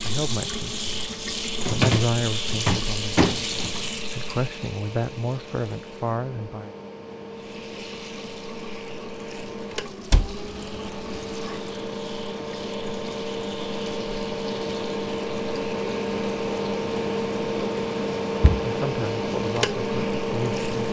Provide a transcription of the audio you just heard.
I held my peace, but my desire was painful to understand, and questioning was that more fervent far than by and sometimes what was also put to use